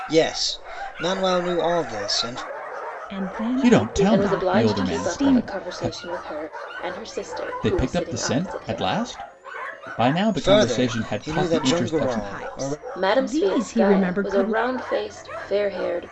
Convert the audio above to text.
Yes, Manuel knew all this, and then you don't tell me, the older man started a conversation with her and her sister. They picked up the scent at last? By now the conversation had caught the interest of Madame Sviazhskaya was a round-faced, fair-haired,